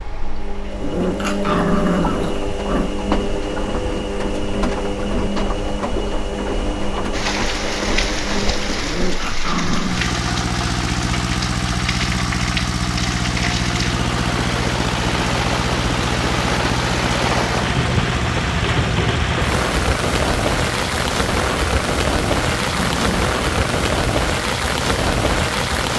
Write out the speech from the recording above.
(no speech)